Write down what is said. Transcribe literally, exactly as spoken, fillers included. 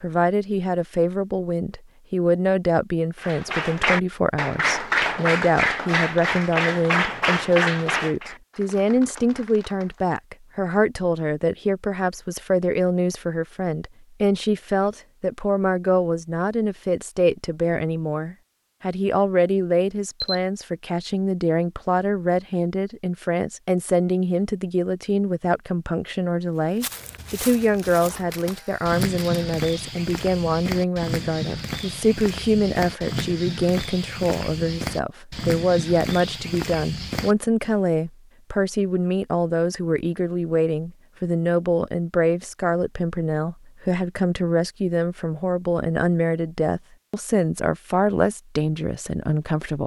Provided he had a favorable wind, he would no doubt be in France within twenty-four hours. No doubt he had reckoned on the wind and chosen this route. Suzanne instinctively turned back. Her heart told her that here perhaps was further ill news for her friend, and she felt that poor Margot was not in a fit state to bear any more. Had he already laid his plans for catching the daring plotter red-handed in France and sending him to the guillotine without compunction or delay? The two young girls had linked their arms in one another's and began wandering round the garden. With superhuman effort, she regained control over herself. There was yet much to be done. Once in Calais, Percy would meet all those who were eagerly waiting for the noble and brave Scarlet Pimpernel, who had come to rescue them from horrible and unmerited death. Sins are far less dangerous and uncomfortable